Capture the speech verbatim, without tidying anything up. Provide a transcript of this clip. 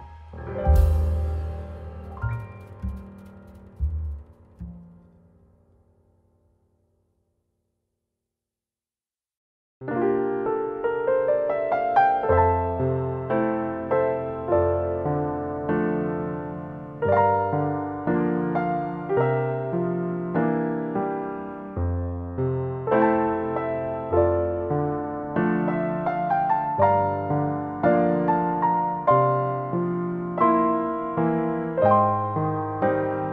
(no speech)